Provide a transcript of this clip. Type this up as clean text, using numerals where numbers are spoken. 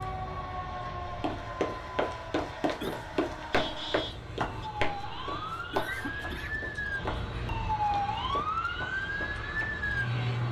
(no speech)